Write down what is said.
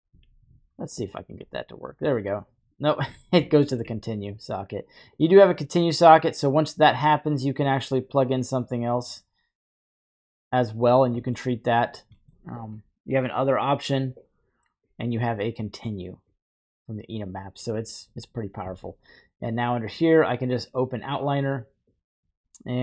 Let's see if I can get that to work. There we go. Nope, it goes to the continue socket. You do have a continue socket, so once that happens, you can actually plug in something else as well, and you can treat that. You have an other option, and you have a continue from the Enum map, so it's pretty powerful. And now under here, I can just open Outliner,